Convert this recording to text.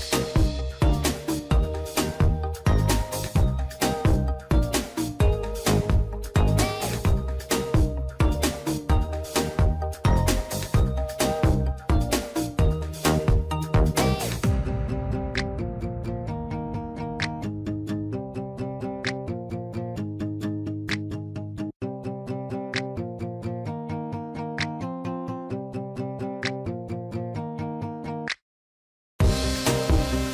(no speech)